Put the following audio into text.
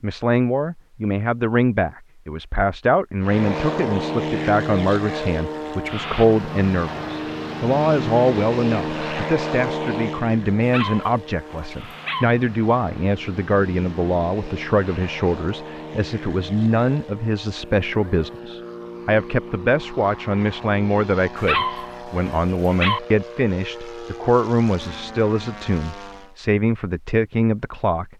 Miss Langmore, you may have the ring back. It was passed out, and Raymond took it and slipped it back on Margaret's hand, which was cold and nervous. The law is all well enough, but this dastardly crime demands an object lesson. Neither do I, answered the guardian of the law with a shrug of his shoulders, as if it was none of his especial business. I have kept the best watch on Miss Langmore that I could. Went on the woman. He had finished. The courtroom was as still as a tomb, saving for the ticking of the clock